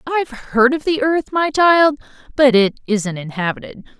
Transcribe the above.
I've heard of the Earth, my child, but it isn't inhabited.